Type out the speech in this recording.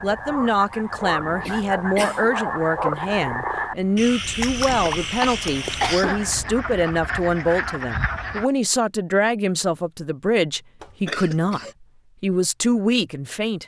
Let them knock and clamor, he had more urgent work in hand, and knew too well the penalty were he stupid enough to unbolt to them. But when he sought to drag himself up to the bridge, he could not. He was too weak and faint.